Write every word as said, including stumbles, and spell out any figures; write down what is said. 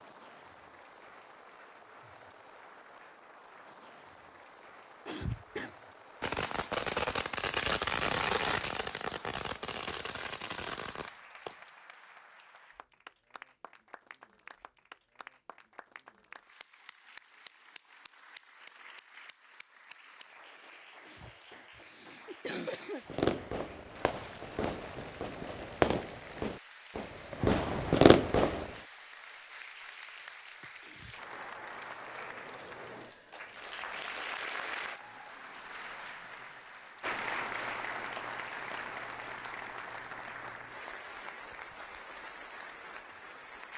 (no speech)